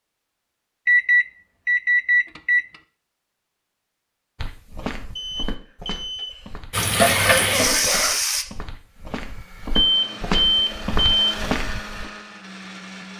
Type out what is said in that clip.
(no speech)